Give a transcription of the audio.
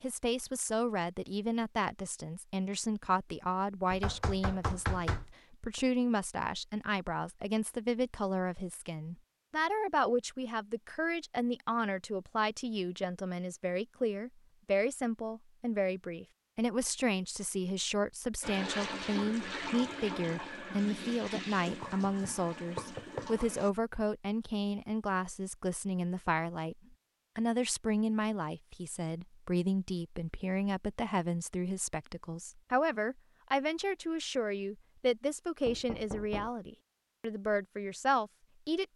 His face was so red that even at that distance, Anderson caught the odd whitish gleam of his light, protruding mustache and eyebrows against the vivid color of his skin. The matter about which we have the courage and the honor to apply to you, gentlemen, is very clear, very simple, and very brief. And it was strange to see his short, substantial, clean, neat figure in the field at night among the soldiers, with his overcoat and cane and glasses glistening in the firelight. "Another spring in my life," he said, breathing deep and peering up at the heavens through his spectacles. "However, I venture to assure you that this vocation is a reality. The bird for yourself, eat it